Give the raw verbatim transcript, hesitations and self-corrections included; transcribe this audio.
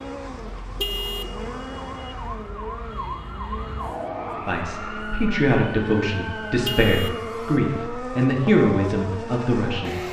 Vice, patriotic devotion, despair, grief, and the heroism of the Russians.